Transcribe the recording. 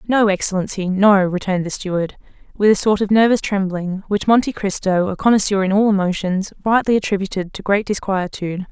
"No, Excellency, no," returned the steward, with a sort of nervous trembling, which Monte Cristo, a connoisseur in all emotions, rightly attributed to great disquietude.